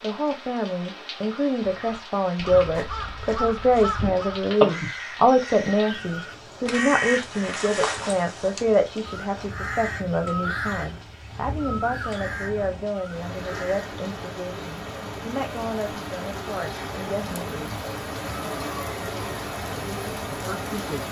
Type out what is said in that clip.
The whole family, including the crestfallen Gilbert, proposed various plans of relief, all except Nancy, who did not wish to meet Gilbert's plans for fear that she should have to suspect him of a new crime. Having embarked on a career of villainy under the direct instigation, he might go on as a famous course indefinitely.